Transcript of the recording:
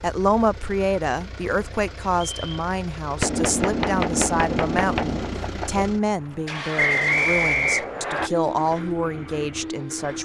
At Loma Prieta, the earthquake caused a mine house to slip down the side of a mountain, 10 men being buried in the ruins, to kill all who were engaged in such